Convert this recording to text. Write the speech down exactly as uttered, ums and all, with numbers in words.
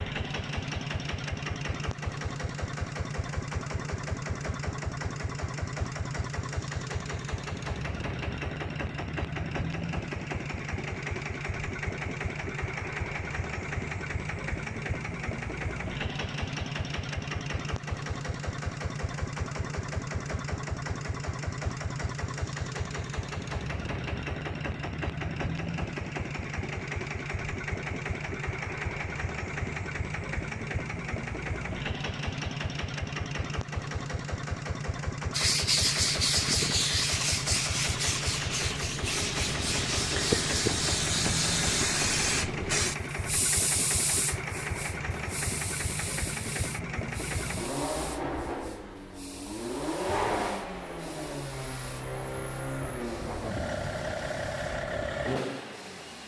(no speech)